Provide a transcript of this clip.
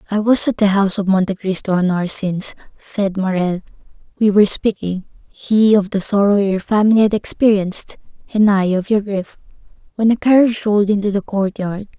"I was at the house of Monte Cristo on our sins," said Morel. "We were speaking, he of the sorrow your family had experienced, and I of your grief, when a carriage rolled into the courtyard.